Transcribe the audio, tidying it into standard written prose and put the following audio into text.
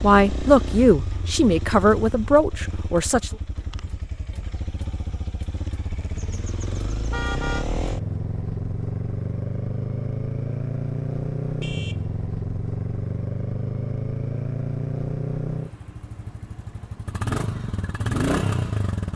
Why, look, you, she may cover it with a brooch, or such.